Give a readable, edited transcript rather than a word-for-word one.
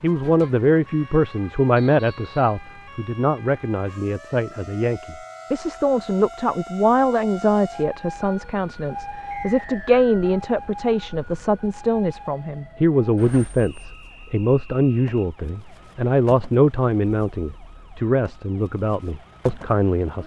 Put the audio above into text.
He was one of the very few persons whom I met at the South who did not recognize me at sight as a Yankee. Mrs. Thornton looked up with wild anxiety at her son's countenance, as if to gain the interpretation of the sudden stillness from him. Here was a wooden fence, a most unusual thing, and I lost no time in mounting it, to rest and look about me, most kindly and hospitable.